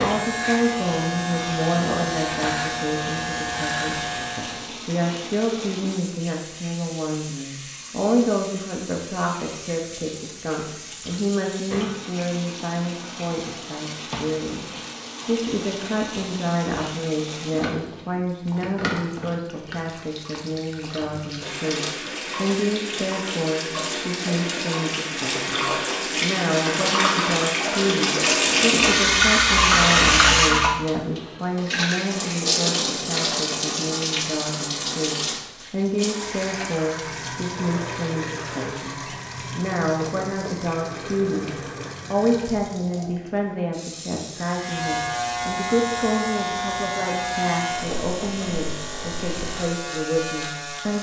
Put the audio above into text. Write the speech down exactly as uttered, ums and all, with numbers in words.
Officer Holmes has warned all investigations to the public. We are still keeping missing at Channel one room. Only those who hunt for profit dare to take the skunk, and he must needs fear the final point of that experience. This is a cut-and-dried operation that requires none of the resourceful tactics of laying the dog in the church, and these, therefore, became strange discussions. Now, according to God's duty, this is a cut-and-dried operation that requires none of the resourceful tactics of laying the dog in the church, and these, therefore, became strange discussions. Now, according to God's duty, always petting and be friendly after chastising him, and the good scolding of a couple of light pats will open the lips will take the place of the witness.